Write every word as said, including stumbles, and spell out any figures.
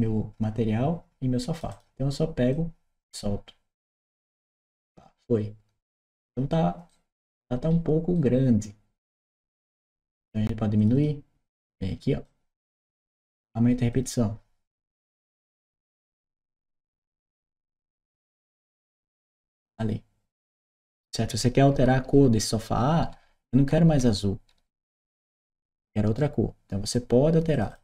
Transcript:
meu material e meu sofá. Então eu só pego e solto. Tá, foi. Então tá, tá, tá um pouco grande. Então a gente pode diminuir. Vem aqui, ó. Aumenta a repetição. Ali. Certo? Você quer alterar a cor desse sofá? Ah, eu não quero mais azul. Quero outra cor. Então você pode alterar.